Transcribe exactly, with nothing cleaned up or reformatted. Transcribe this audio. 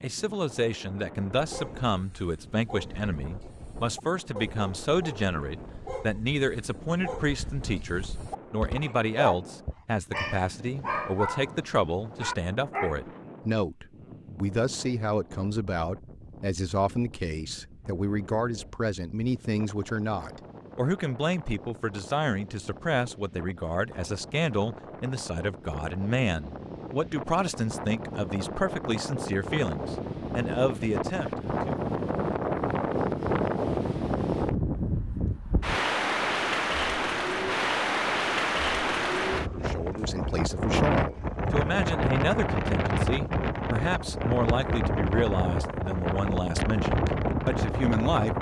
A civilization that can thus succumb to its vanquished enemy must first have become so degenerate that neither its appointed priests and teachers, nor anybody else, has the capacity or will take the trouble to stand up for it. Note, we thus see how it comes about, as is often the case, that we regard as present many things which are not. Or who can blame people for desiring to suppress what they regard as a scandal in the sight of God and man? What do Protestants think of these perfectly sincere feelings, and of the attempt to... shoulders in place of a shawl? To imagine another contingency, perhaps more likely to be realized than the one last mentioned. Much of human life